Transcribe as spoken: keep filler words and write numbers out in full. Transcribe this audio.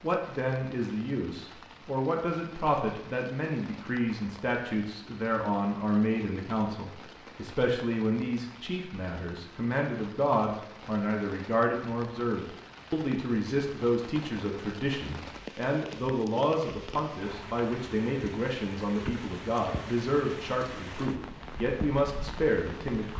What then is the use? Or what does it profit that many decrees and statutes thereon are made in the council, especially when these chief matters, commanded of God, are neither regarded nor observed? Boldly to resist those teachers of tradition, and though the laws of the pontiffs, by which they make aggressions on the people of God, deserve sharp reproof, yet we must spare the timid